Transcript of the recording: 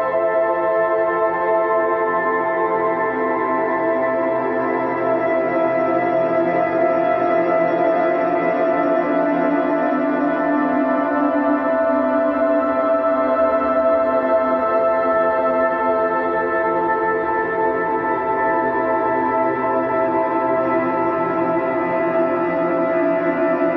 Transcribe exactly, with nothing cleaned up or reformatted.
(no speech)